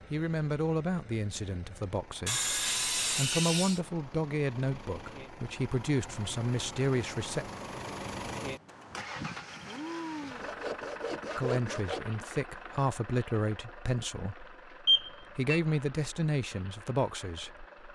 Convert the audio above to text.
He remembered all about the incident of the boxes, and from a wonderful dog-eared notebook which he produced from some mysterious receptacle entries in thick, half-obliterated pencil, he gave me the destinations of the boxes